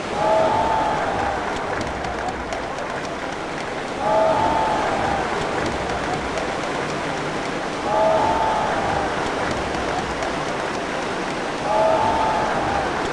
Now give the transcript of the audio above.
(no speech)